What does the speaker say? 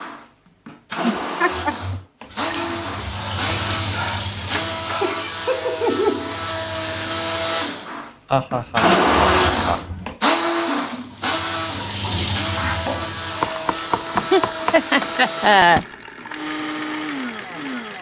Ha ha ha ha. Ha.